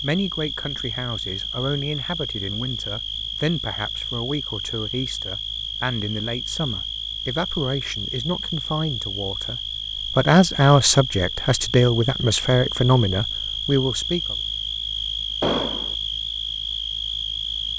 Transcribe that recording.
Many great country houses are only inhabited in winter, then perhaps for a week or two at Easter, and in the late summer. Evaporation is not confined to water, but as our subject has to deal with atmospheric phenomena, we will speak of it.